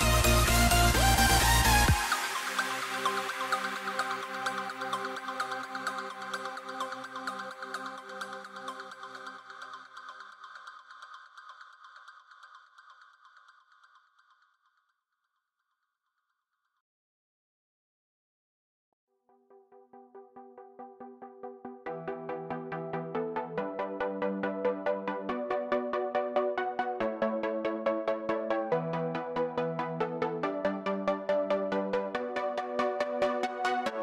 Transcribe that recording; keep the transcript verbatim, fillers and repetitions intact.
(no speech)